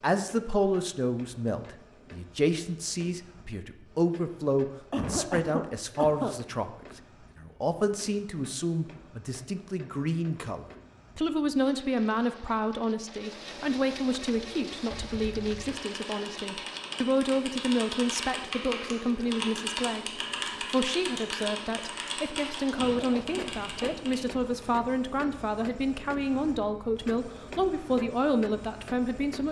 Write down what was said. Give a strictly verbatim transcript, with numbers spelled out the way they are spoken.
As the polar snows melt, the adjacent seas appear to overflow and spread out as far as the tropics, and are often seen to assume a distinctly green colour. Gulliver was known to be a man of proud honesty, and Wakem was too acute not to believe in the existence of honesty. He rode over to the mill to inspect the books in company with Missus Glegg, for she had observed that, if Guest and Co would only think about it, Mister Tulliver's father and grandfather had been carrying on Dorlcote Mill long before the oil mill of that firm had been so much